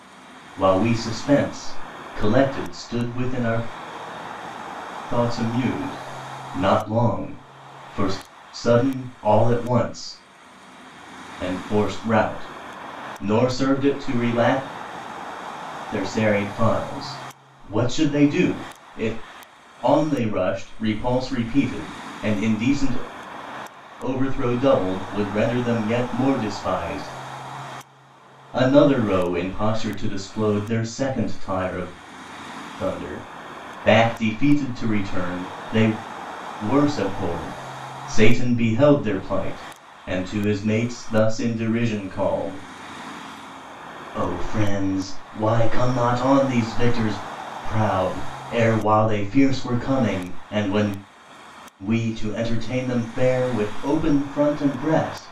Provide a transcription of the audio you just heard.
While we suspense, collected, stood within our thoughts amused, not long, for sudden, all at once, and forced rout, nor served it to relax their serried files. What should they do, if on they rushed, repulse repeated, and indecent overthrow doubled, would render them yet more despised? Another row in posture to displode their second tire of thunder. Back defeated to return, they worse abhorred. Satan beheld their plight, and to his mates thus in derision called, O friends, why come not on these victors proud, ere while they fierce were coming, and when we to entertain them fair with open front and breast,